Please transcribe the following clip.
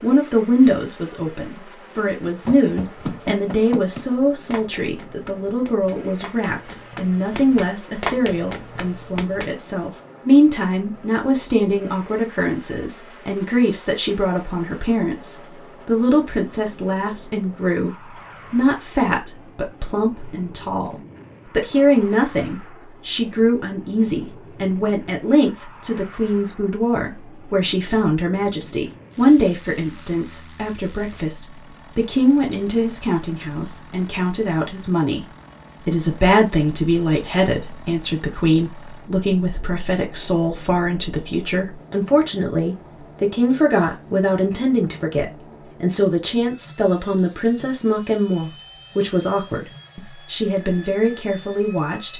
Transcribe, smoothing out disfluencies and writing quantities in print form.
One of the windows was open, for it was noon, and the day was so sultry that the little girl was wrapped in nothing less ethereal than slumber itself. Meantime, notwithstanding awkward occurrences, and griefs that she brought upon her parents, the little princess laughed and grew, not fat, but plump and tall. But hearing nothing, she grew uneasy, and went at length to the queen's boudoir, where she found her majesty. One day, for instance, after breakfast, the king went into his counting-house and counted out his money. "It is a bad thing to be light-headed," answered the queen, looking with prophetic soul far into the future. Unfortunately, the king forgot without intending to forget, and so the chance fell upon the Princess Makemnoit, which was awkward. She had been very carefully watched